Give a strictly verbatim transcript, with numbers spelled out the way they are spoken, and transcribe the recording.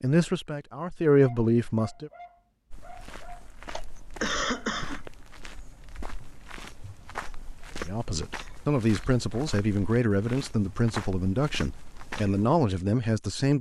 In this respect, our theory of belief must differ. The opposite. Some of these principles have even greater evidence than the principle of induction, and the knowledge of them has the same